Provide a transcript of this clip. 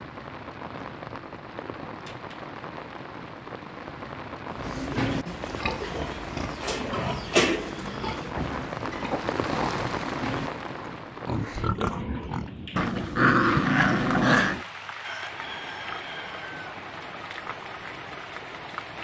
(no speech)